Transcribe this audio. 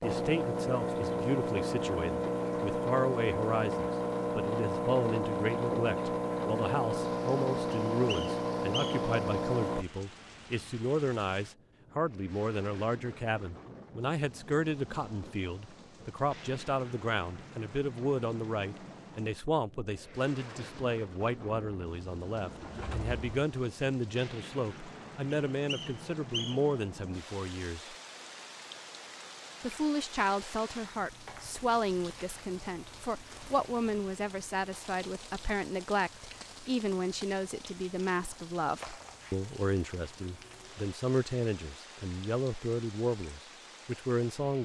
The estate itself is beautifully situated, with faraway horizons, but it has fallen into great neglect, while the house, almost in ruins and occupied by colored people, is to northern eyes hardly more than a larger cabin. When I had skirted a cotton field, the crop just out of the ground, and a bit of wood on the right, and a swamp with a splendid display of white water lilies on the left, and had begun to ascend the gentle slope, I met a man of considerably more than 74 years. The foolish child felt her heart swelling with discontent, for what woman was ever satisfied with apparent neglect, even when she knows it to be the mask of love? Or interesting than summer tanagers and yellow-throated warblers, which were in song